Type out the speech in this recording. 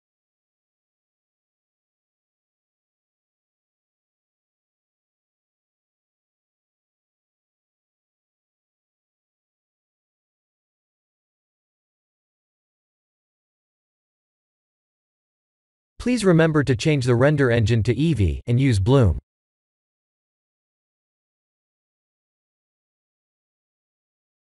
Please remember to change the render engine to Eevee and use Bloom.